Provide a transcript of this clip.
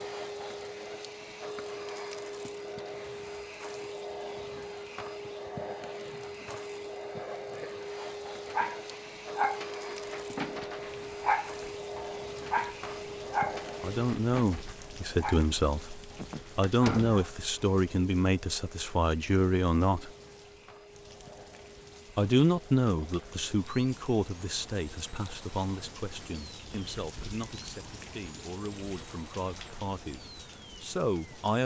I don't know, he said to himself. I don't know if this story can be made to satisfy a jury or not. I do not know that the Supreme Court of this state has passed upon this question. Himself could not accept a fee or reward from private parties. So I